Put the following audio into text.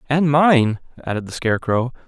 "And mine," added the Scarecrow.